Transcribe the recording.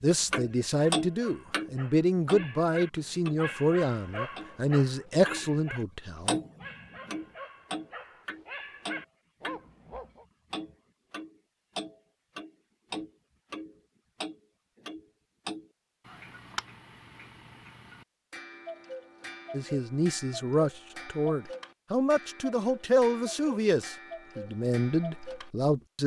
This they decided to do, and bidding goodbye to Signor Floriano and his excellent hotel, as his nieces rushed toward. "How much to the Hotel Vesuvius?" he demanded, loud